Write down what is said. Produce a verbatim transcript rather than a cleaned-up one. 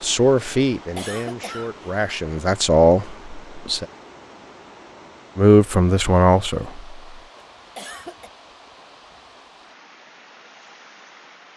Sore feet and damn short rations, that's all. So moved from this one also.